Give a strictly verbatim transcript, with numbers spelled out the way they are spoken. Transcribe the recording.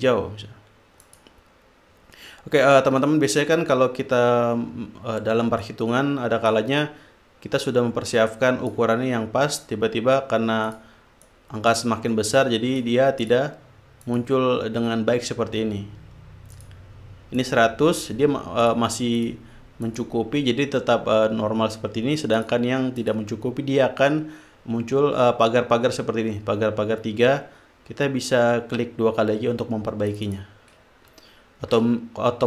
jauh. Oke, uh, teman-teman, biasanya kan kalau kita uh, dalam perhitungan ada kalanya kita sudah mempersiapkan ukurannya yang pas, tiba-tiba karena angka semakin besar jadi dia tidak muncul dengan baik seperti ini. Ini seratus, dia uh, masih mencukupi, jadi tetap uh, normal seperti ini, sedangkan yang tidak mencukupi dia akan muncul pagar-pagar uh, seperti ini, pagar-pagar tiga. Kita bisa klik dua kali aja untuk memperbaikinya. Atau atau